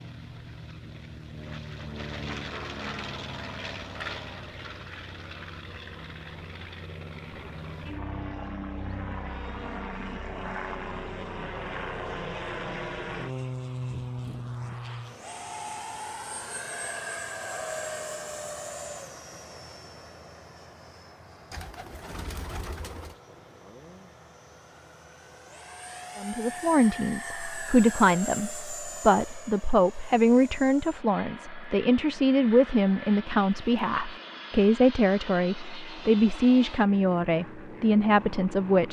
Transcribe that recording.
To the Florentines, who declined them. But the Pope, having returned to Florence, they interceded with him in the Count's behalf. Chiese territory, they besieged Camaiore, the inhabitants of which